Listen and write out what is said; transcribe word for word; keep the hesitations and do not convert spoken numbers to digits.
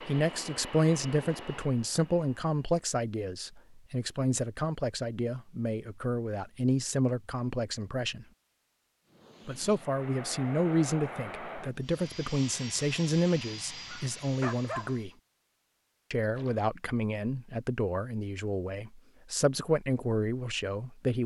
He next explains the difference between simple and complex ideas, and explains that a complex idea may occur without any similar complex impression. But so far we have seen no reason to think that the difference between sensations and images is only one of degree. Chair without coming in at the door in the usual way. Subsequent inquiry will show that he